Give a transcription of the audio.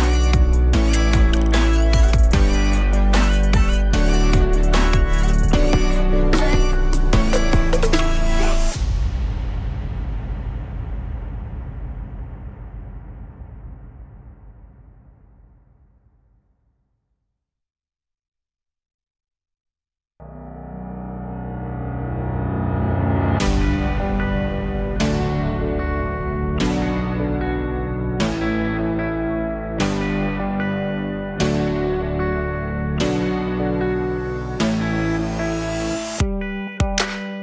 (no speech)